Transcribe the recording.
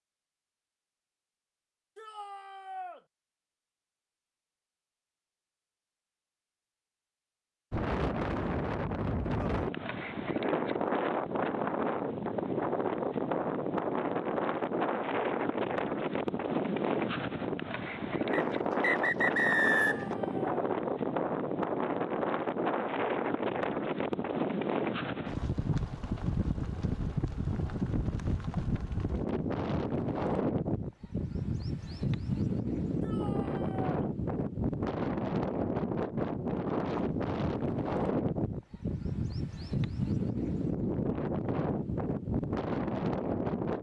(no speech)